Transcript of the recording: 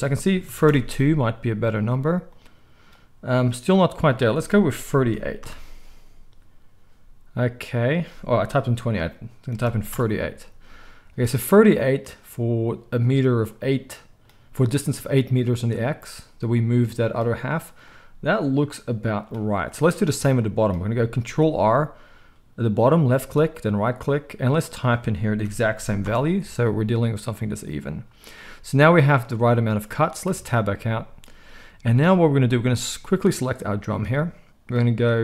So I can see 32 might be a better number. Still not quite there. Let's go with 38. Okay. Oh, I typed in 28. I'm going to type in 38. Okay, so 38 for a meter of 8, for a distance of 8 meters on the X, that we move that other half. That looks about right. So let's do the same at the bottom. We're going to go Control R at the bottom, left click, then right click, and let's type in here the exact same value. So we're dealing with something that's even. So now we have the right amount of cuts. Let's tab back out. And now what we're going to do, we're going to quickly select our drum here. We're going to go